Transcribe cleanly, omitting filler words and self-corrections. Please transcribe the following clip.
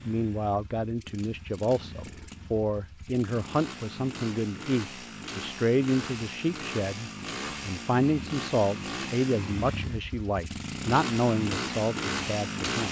meanwhile, got into mischief also, for in her hunt for something good to eat, she strayed into the sheep shed, and finding some salt, ate as much as she liked, not knowing that salt is bad for him.